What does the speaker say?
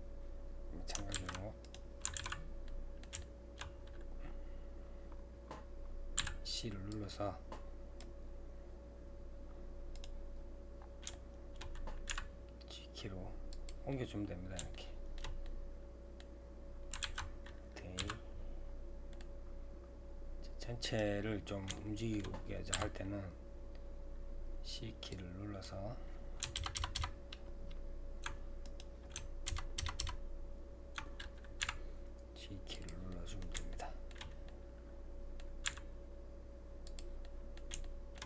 마찬가지로 C를 눌러서 G키로 옮겨주면 됩니다. 이렇게 전체를 좀 움직이게 할 때는 C키를 눌러서 G키를 눌러주면 됩니다.